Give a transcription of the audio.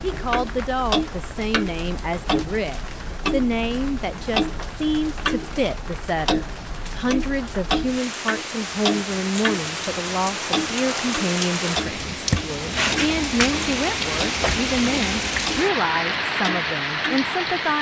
He called the dog the same name as did Rick, the name that just seemed to fit the setter. Hundreds of human hearts and homes are in mourning for the loss of dear companions and friends, Wood and Nancy Wentworth, even then, realized some of them and sympathized